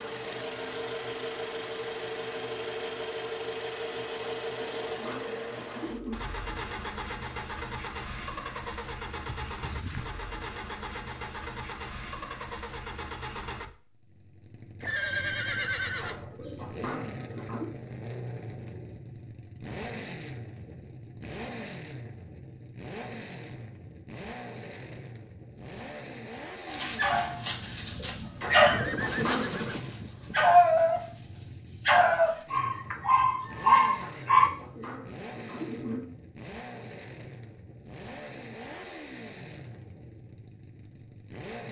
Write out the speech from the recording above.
(no speech)